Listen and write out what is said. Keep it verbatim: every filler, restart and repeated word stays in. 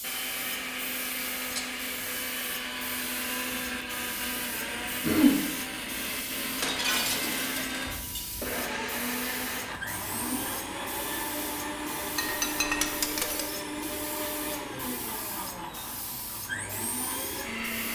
(no speech)